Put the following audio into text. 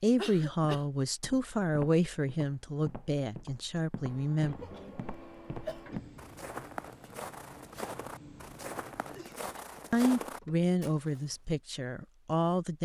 Avery Hall was too far away for him to look back and sharply remember. I ran over this picture all the